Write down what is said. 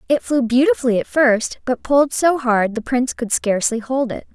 It flew beautifully at first, but pulled so hard the prince could scarcely hold it.